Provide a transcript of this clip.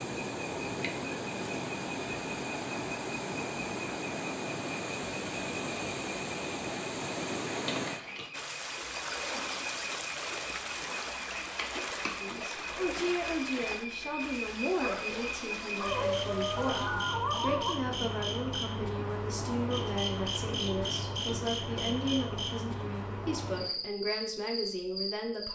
Oh dear, we shall be no more in 1844. Breaking up of our little company when the steamboat landed at St. Louis was like the ending of a pleasant dream. Peace Book and Graham's Magazine were then the